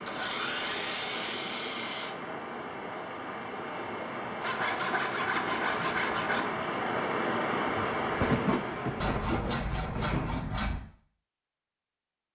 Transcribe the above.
(no speech)